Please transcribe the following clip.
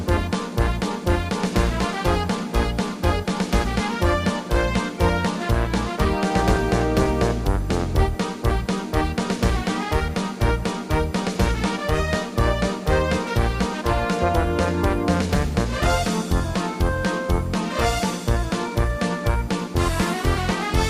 (no speech)